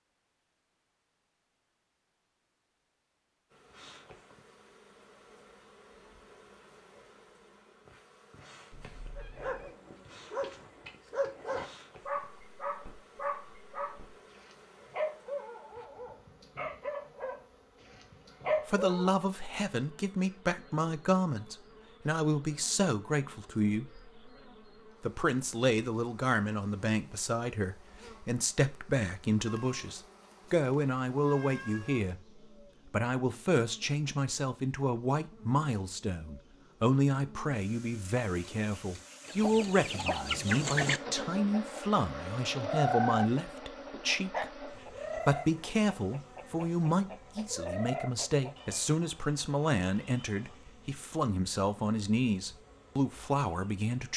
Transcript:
For the love of heaven, give me back my garment, and I will be so grateful to you. The prince laid the little garment on the bank beside her, and stepped back into the bushes. Go, and I will await you here. But I will first change myself into a white milestone. Only I pray you be very careful. You will recognize me by the tiny fly I shall have on my left cheek. But be careful, for you might easily make a mistake. As soon as Prince Milan entered, he flung himself on his knees. The blue flower began to